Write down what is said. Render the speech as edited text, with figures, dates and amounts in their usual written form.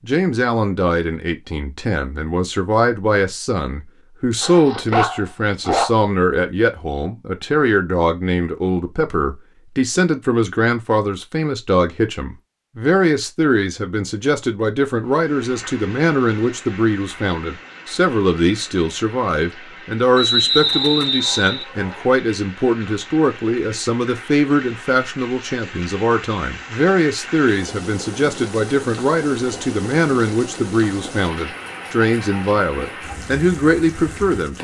James Allen died in 1810 and was survived by a son who sold to Mr. Francis Somner at Yetholm a terrier dog named Old Pepper, descended from his grandfather's famous dog Hitchum. Various theories have been suggested by different writers as to the manner in which the breed was founded. Several of these still survive, and are as respectable in descent and quite as important historically as some of the favored and fashionable champions of our time. Various theories have been suggested by different writers as to the manner in which the breed was founded. Strains in violet, and who greatly prefer them to